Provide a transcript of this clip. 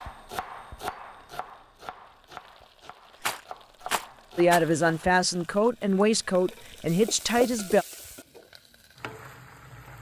Out of his unfastened coat and waistcoat and hitched tight his belt.